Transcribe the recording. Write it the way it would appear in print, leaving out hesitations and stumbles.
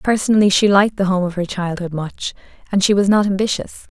Personally, she liked the home of her childhood much, and she was not ambitious.